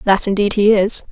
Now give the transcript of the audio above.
That indeed he is.